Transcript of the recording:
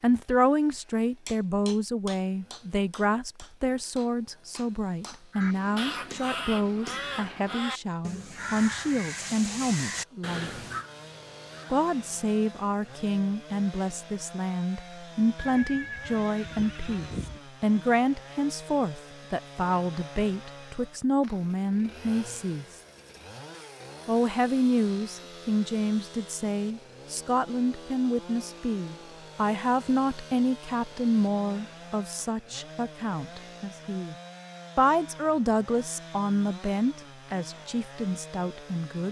And throwing straight their bows away, they grasped their swords so bright, and now sharp blows a heavy shower on shields and helmets light. God save our King and bless this land in plenty, joy, and peace, and grant henceforth that foul debate twixt noble men may cease. O heavy news, King James did say, Scotland can witness be, I have not any captain more of such account as he. Bides Earl Douglas on the bent, as chieftain stout and good,